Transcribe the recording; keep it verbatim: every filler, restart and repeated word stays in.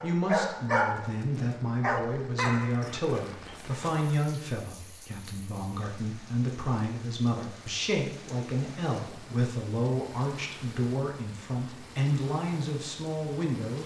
You must know, then, that my boy was in the artillery, a fine young fellow, Captain Baumgarten, and the pride of his mother, shaped like an L, with a low arched door in front, and lines of small windows